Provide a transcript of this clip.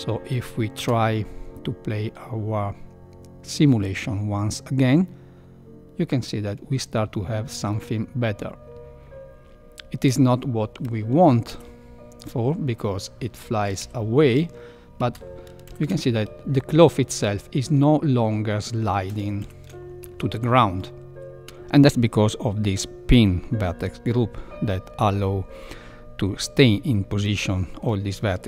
So if we try to play our simulation once again, you can see that we start to have something better. It is not what we want for, because it flies away, but you can see that the cloth itself is no longer sliding to the ground. And that's because of this pin vertex group that allow to stay in position all these vertices.